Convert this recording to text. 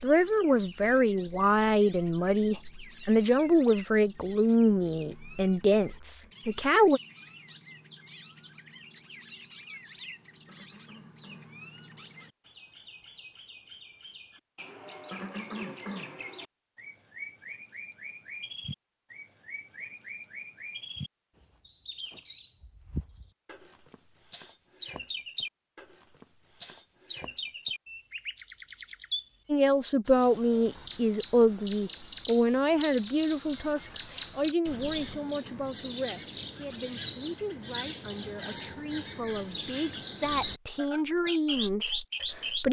The river was very wide and muddy, and the jungle was very gloomy and dense. The cat was... Everything else about me is ugly, but when I had a beautiful tusk, I didn't worry so much about the rest. He had been sleeping right under a tree full of big, fat tangerines.